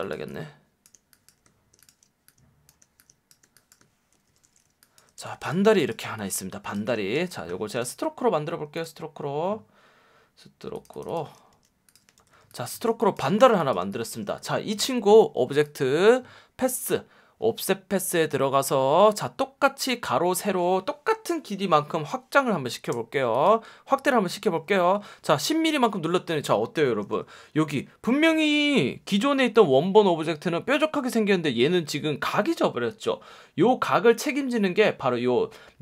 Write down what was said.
잘라야겠네. 자, 반다리 이렇게 하나 있습니다. 반다리. 자, 요거 제가 스트로크로 만들어 볼게요. 스트로크로. 자, 스트로크로 반달을 하나 만들었습니다. 자, 이 친구 오브젝트 패스, 옵셋 패스에 들어가서 자, 똑같이 가로 세로 똑같은 길이만큼 확장을 한번 시켜볼게요. 확대를 한번 시켜볼게요. 자, 10mm만큼 눌렀더니 자, 어때요 여러분? 여기 분명히 기존에 있던 원본 오브젝트는 뾰족하게 생겼는데 얘는 지금 각이 져버렸죠. 요 각을 책임지는 게 바로 요